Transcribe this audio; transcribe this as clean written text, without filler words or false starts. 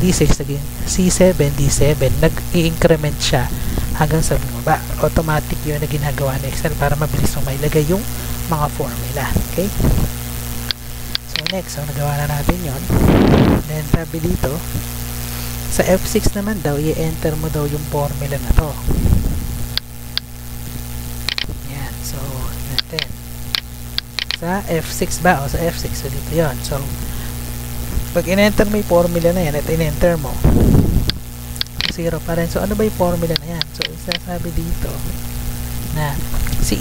D6 naging C7, D7. Nag-i-increment siya hanggang sa bumaba. Automatic yun na ginagawa ng Excel para mabilis mo mailagay yung mga formula. Okay? So next, ang nagawa na natin yun. Then sabi dito, sa F6 naman daw, i-enter mo daw yung formula na to. Yan. So, natin. Sa F6 ba? O sa F6. So, dito yun. So, pag in-enter mo yung formula na yan at in-enter mo, 0 pa rin. So, ano ba yung formula na yan? So, sasabi dito na si